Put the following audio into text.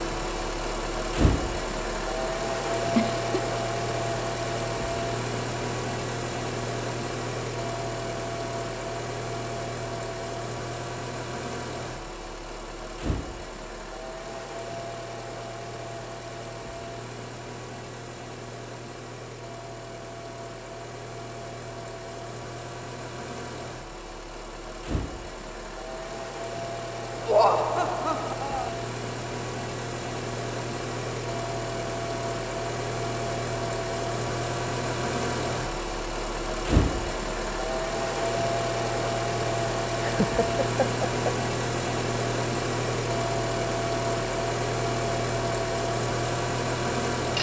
(no speech)